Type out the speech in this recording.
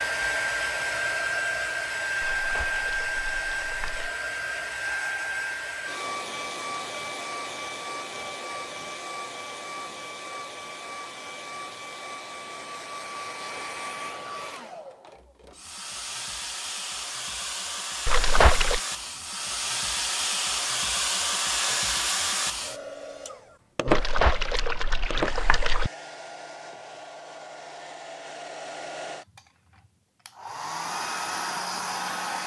(no speech)